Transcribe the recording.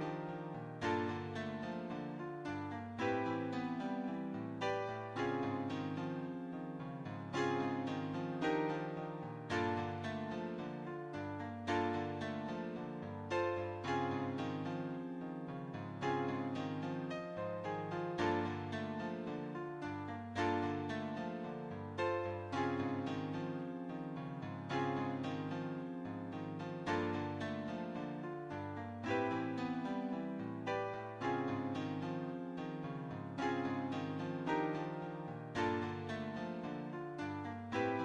(no speech)